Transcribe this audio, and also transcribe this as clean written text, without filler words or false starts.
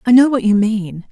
I know what you mean.